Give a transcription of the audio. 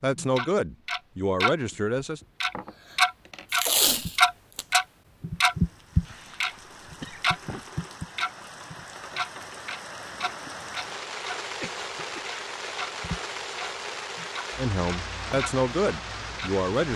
That's no good. You are registered as a... And home. That's no good. You are registered.